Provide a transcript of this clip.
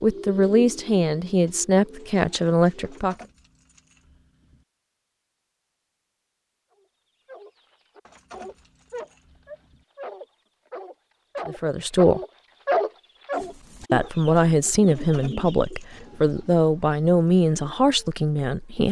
With the released hand, he had snapped the catch of an electric pocket. The further stool. That from what I had seen of him in public, for though by no means a harsh-looking man, he